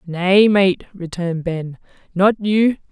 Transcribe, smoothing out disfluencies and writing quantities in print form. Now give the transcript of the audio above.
"Nay, mate," returned Ben, "not you.